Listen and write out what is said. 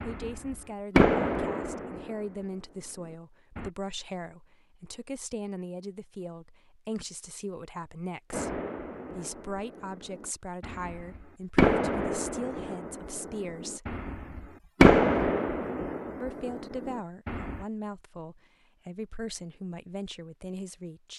Jason scattered the broadcast and harried them into the soil with a brush harrow and took his stand on the edge of the field, anxious to see what would happen next. These bright objects sprouted higher and proved to be the steel heads of spears. Never failed to devour, in one mouthful, every person who might venture within his reach.